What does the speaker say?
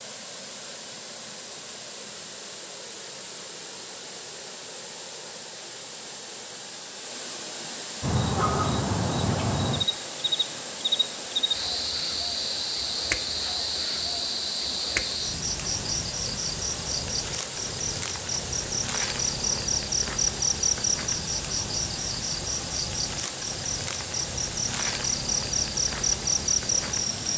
(no speech)